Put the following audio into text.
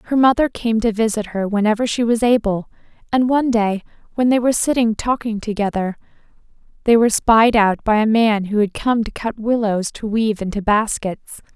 Her mother came to visit her whenever she was able, and one day, when they were sitting talking together, they were spied out by a man who had come to cut willows to weave into baskets.